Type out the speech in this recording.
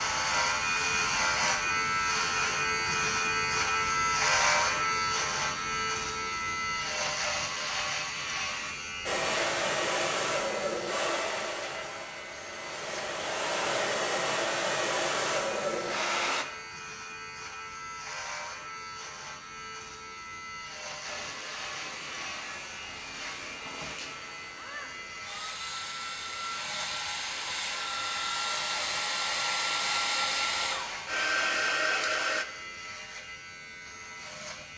(no speech)